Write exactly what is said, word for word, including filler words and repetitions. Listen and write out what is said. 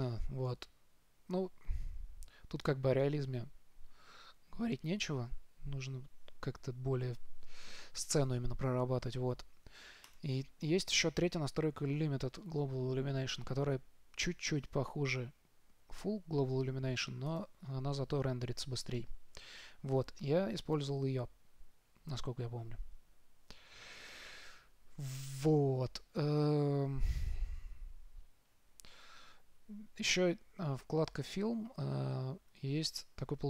Вот. Ну, тут как бы о реализме говорить нечего. Нужно как-то более сцену именно прорабатывать. Вот. И есть еще третья настройка Limited Global Illumination, которая чуть-чуть похуже Full Global Illumination, но она зато рендерится быстрее. Вот. Я использовал ее, насколько я помню. Вот. Еще вкладка «Фильм» есть такой